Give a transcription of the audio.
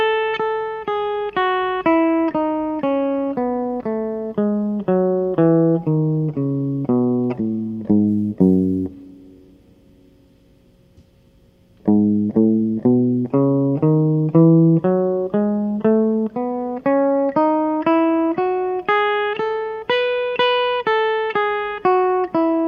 (no speech)